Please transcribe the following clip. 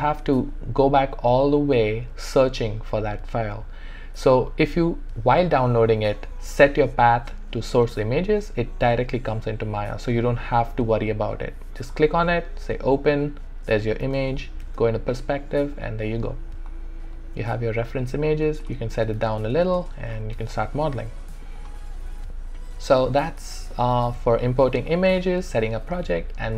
have to go back all the way searching for that file. So if you, while downloading it, set your path to source images, it directly comes into Maya, so you don't have to worry about it. Just click on it, say open, there's your image, go into perspective, and there you go. You have your reference images. You can set it down a little and you can start modeling. So that's for importing images, setting up project, and